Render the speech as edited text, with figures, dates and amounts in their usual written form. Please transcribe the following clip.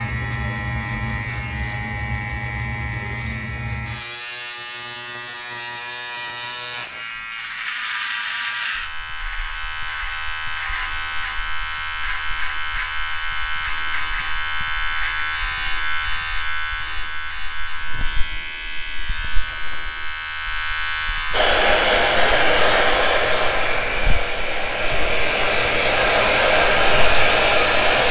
(no speech)